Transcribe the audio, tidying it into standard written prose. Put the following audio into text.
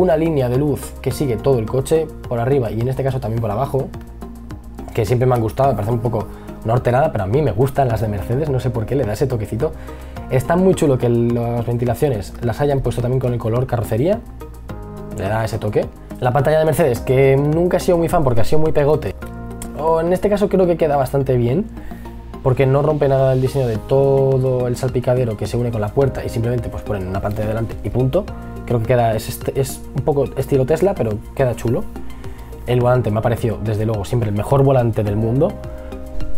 una línea de luz que sigue todo el coche por arriba y en este caso también por abajo, que siempre me han gustado, me parece un poco no horterada, pero a mí me gustan las de Mercedes, no sé por qué, le da ese toquecito. Está muy chulo que las ventilaciones las hayan puesto también con el color carrocería, le da ese toque. La pantalla de Mercedes, que nunca he sido muy fan porque ha sido muy pegote, o en este caso creo que queda bastante bien, porque no rompe nada el diseño de todo el salpicadero que se une con la puerta y simplemente pues ponen una pantalla delante y punto. Creo que queda, es un poco estilo Tesla, pero queda chulo. El volante me ha parecido desde luego siempre el mejor volante del mundo.